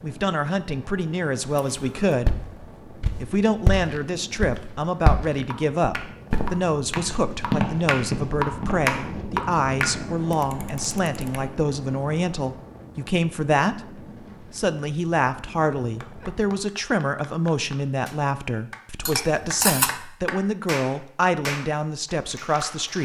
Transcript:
We've done our hunting pretty near as well as we could. If we don't land her this trip, I'm about ready to give up. The nose was hooked like the nose of a bird of prey. The eyes were long and slanting like those of an oriental. You came for that? Suddenly he laughed heartily, but there was a tremor of emotion in that laughter. It was that descent that when the girl, idling down the steps across the street,